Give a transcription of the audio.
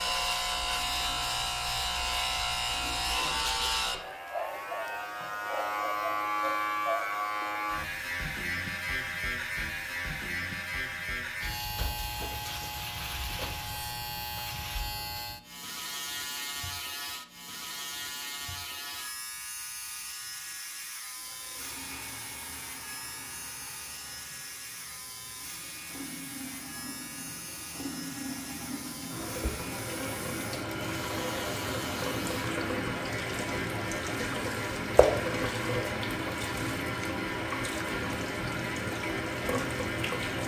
(no speech)